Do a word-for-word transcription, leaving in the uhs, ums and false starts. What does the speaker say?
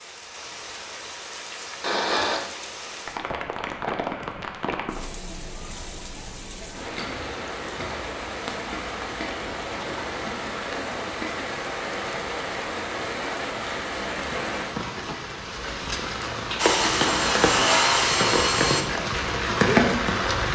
(no speech)